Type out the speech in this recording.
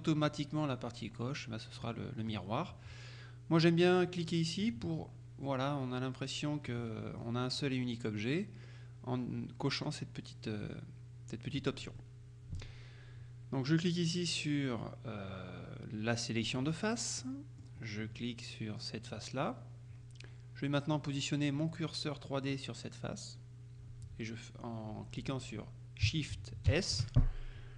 automatiquement la partie gauche, ce sera le miroir. Moi j'aime bien cliquer ici pour, voilà, on a l'impression qu'on a un seul et unique objet en cochant cette petite option. Donc je clique ici sur la sélection de face, je clique sur cette face là, je vais maintenant positionner mon curseur 3D sur cette face et en cliquant sur Shift S,